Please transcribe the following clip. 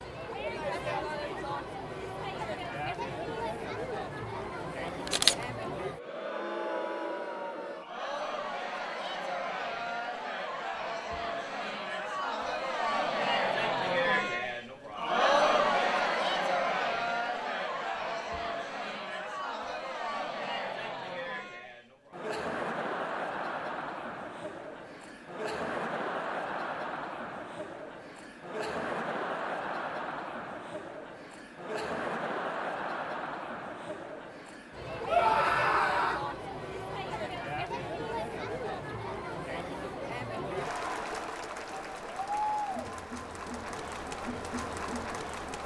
(no speech)